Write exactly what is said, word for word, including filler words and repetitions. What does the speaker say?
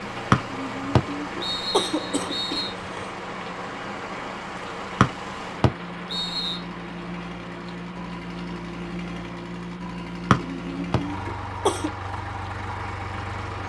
(no speech)